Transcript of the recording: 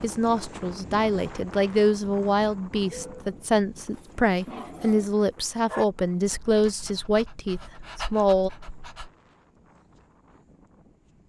his nostrils dilated like those of a wild beast that scents its prey, and his lips, half open, disclosed his white teeth, small